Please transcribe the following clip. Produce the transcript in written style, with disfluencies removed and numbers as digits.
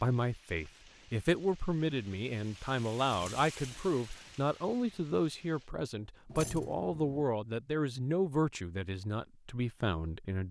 By my faith, if it were permitted me and time allowed, I could prove, not only to those here present, but to all the world, that there is no virtue that is not to be found in a